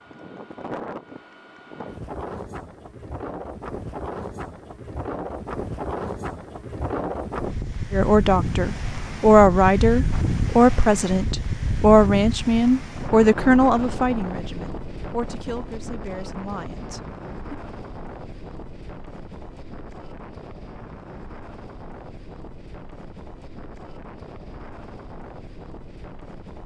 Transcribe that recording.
Or doctor, or a rider, or a president, or a ranchman, or the colonel of a fighting regiment, or to kill grizzly bears and lions.